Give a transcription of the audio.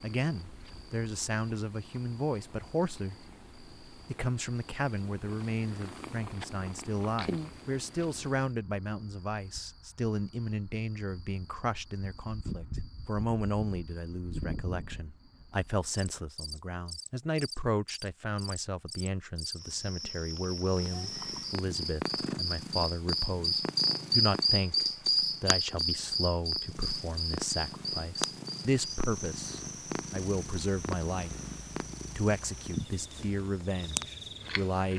Again, there is a sound as of a human voice, but hoarser. It comes from the cabin where the remains of Frankenstein still lie. We are still surrounded by mountains of ice, still in imminent danger of being crushed in their conflict. For a moment only did I lose recollection. I fell senseless on the ground. As night approached, I found myself at the entrance of the cemetery where William, Elizabeth, and my father repose. Do not think that I shall be slow to perform this sacrifice. This purpose, I will preserve my life. To execute this dear revenge, will I